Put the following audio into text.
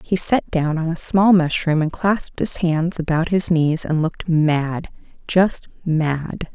He sat down on a small mushroom and clasped his hands about his knees and looked mad, just mad.